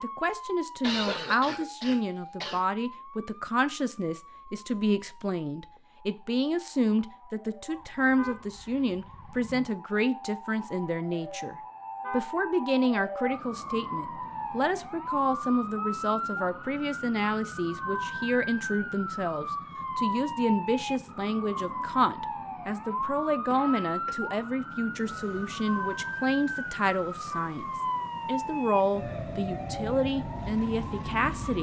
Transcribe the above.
The question is to know how this union of the body with the consciousness is to be explained, it being assumed that the two terms of this union present a great difference in their nature. Before beginning our critical statement, let us recall some of the results of our previous analyses which here intrude themselves, to use the ambitious language of Kant as the prolegomena to every future solution which claims the title of science. Is the role, the utility, and the efficacy